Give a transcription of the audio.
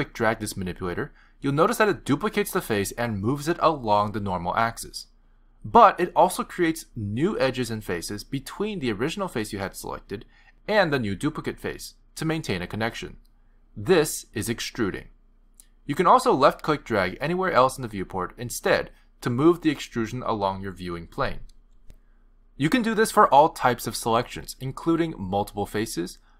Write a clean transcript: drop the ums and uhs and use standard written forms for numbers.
drag this manipulator, you'll notice that it duplicates the face and moves it along the normal axis. But it also creates new edges and faces between the original face you had selected and the new duplicate face to maintain a connection. This is extruding. You can also left-click drag anywhere else in the viewport instead to move the extrusion along your viewing plane. You can do this for all types of selections, including multiple faces,